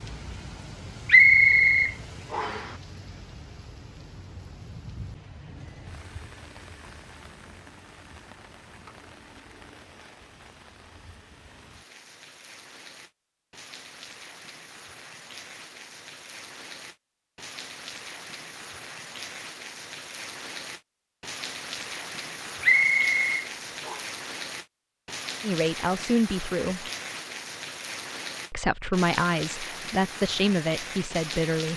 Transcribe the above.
Rate, I'll soon be through. Except for my eyes. That's the shame of it, he said bitterly.